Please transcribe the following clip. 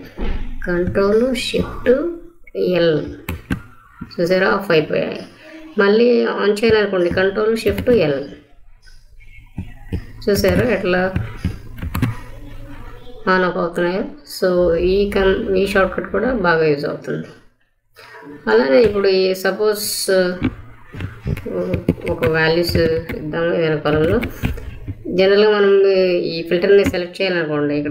Control shift L చూసారా of అయిపోయాయి. మళ్ళీ ఆన్ చేయాలనుకోండి కంట్రోల్ షిఫ్ట్ ఎల్ చూసారా ఎట్లా ఆన్ ఆఫ్ అవుతున్నాయో. సో ఈ షార్ట్ కట్ కూడా బాగా యూజ్ అవుతుంది. అలానే ఇప్పుడు ఈ సపోజ్ ఒక వాల్యూస్ ఇద్దాము ఏదైనా కాలంలో. జనరల్గా మనం ఈ ఫిల్టర్ని సెలెక్ట్ చేయాలనుకోండి,